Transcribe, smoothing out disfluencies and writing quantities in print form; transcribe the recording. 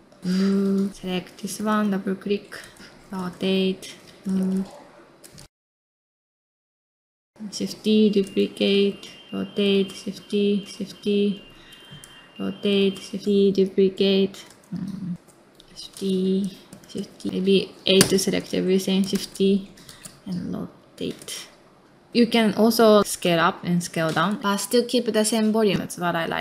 Select this one, double click, rotate, Shift D, duplicate, rotate, Shift D, Shift D, rotate, Shift D, duplicate, Shift D, Shift D, maybe A to select everything, Shift D, and rotate. You can also scale up and scale down, but still keep the same volume. That's what I like.